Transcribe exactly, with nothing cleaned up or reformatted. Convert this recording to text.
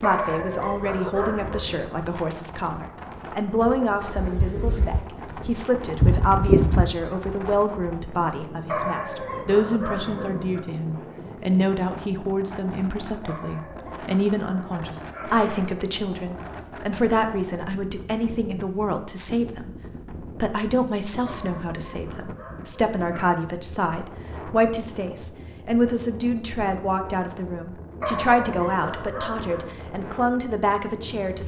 Matvey was already holding up the shirt like a horse's collar, and blowing off some invisible speck, he slipped it with obvious pleasure over the well-groomed body of his master. Those impressions are dear to him, and no doubt he hoards them imperceptibly, and even unconsciously. I think of the children, and for that reason I would do anything in the world to save them. But I don't myself know how to save them. Stepan Arkadyevitch sighed, wiped his face, and with a subdued tread walked out of the room. She tried to go out, but tottered and clung to the back of a chair to